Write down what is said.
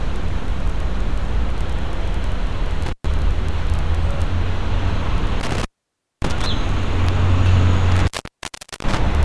(no speech)